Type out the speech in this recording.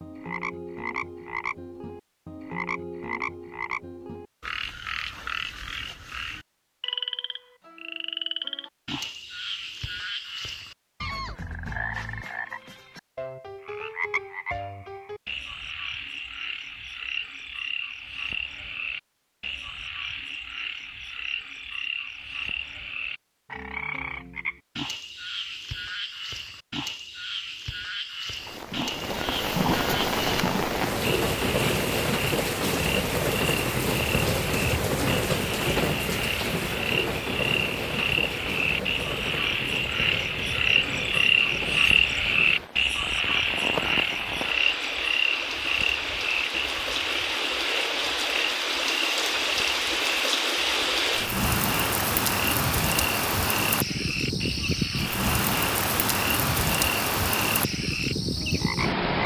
(no speech)